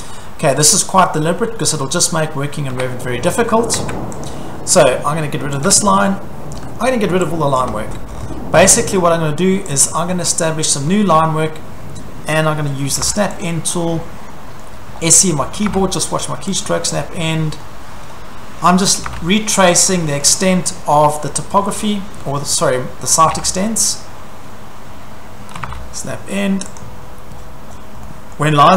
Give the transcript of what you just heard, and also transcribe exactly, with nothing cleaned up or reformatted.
Okay, this is quite deliberate because it'll just make working in Revit very difficult. So I'm going to get rid of this line. I'm going to get rid of all the line work. Basically what I'm going to do is I'm going to establish some new line work, and I'm going to use the snap end tool. S E on my keyboard, just watch my keystroke, snap end. I'm just retracing the extent of the topography, or the, sorry, the site extents. Snap end. When lines